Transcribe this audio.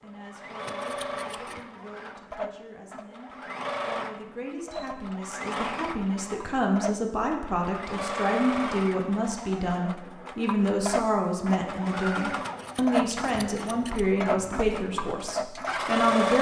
And as for the devoted to pleasure as men, the greatest happiness is the happiness that comes as a byproduct of striving to do what must be done, even though sorrow is met in the doing. Among these friends at one period was the baker's horse, and on the very